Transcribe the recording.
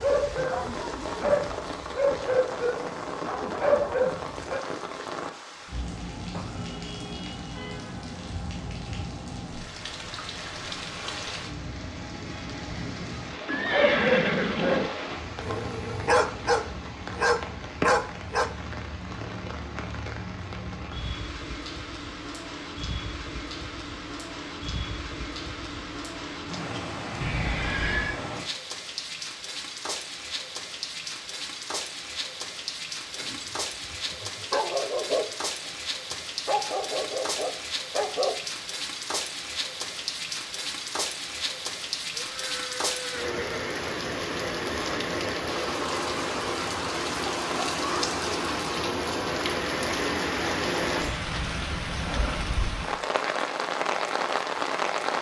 (no speech)